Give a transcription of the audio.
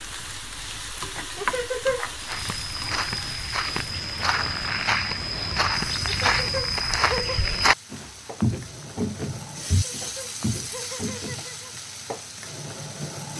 (no speech)